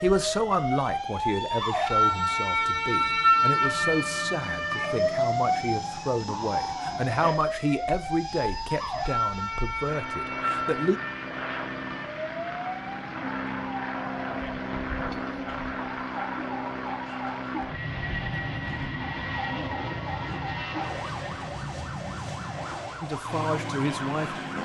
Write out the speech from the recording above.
He was so unlike what he had ever showed himself to be, and it was so sad to think how much he had thrown away, and how much he every day kept down and perverted, that Luke... Defarge to his wife,